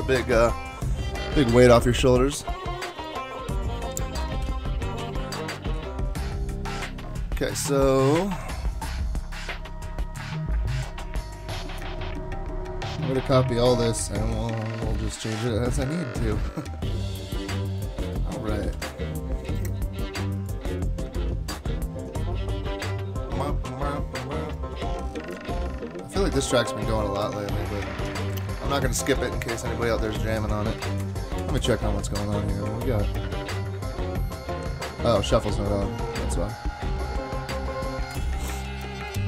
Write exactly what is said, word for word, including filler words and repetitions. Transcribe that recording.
big, uh, big weight off your shoulders. Okay, so I'm gonna copy all this, and we'll, we'll just change it as I need to. All right. I feel like this track's been going a lot lately, but I'm not going to skip it in case anybody out there's jamming on it. Let me check on what's going on here. What we got? Oh, shuffle's not on. That's why.